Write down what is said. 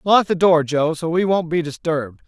Lock the door, Joe, so we won't be disturbed.